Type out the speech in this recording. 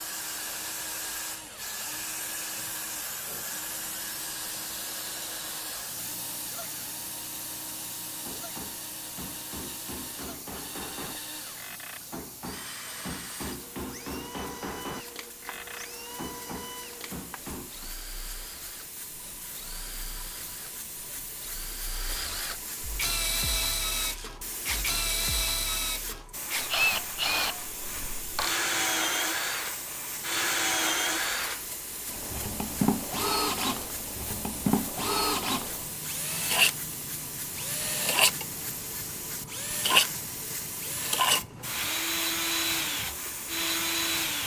(no speech)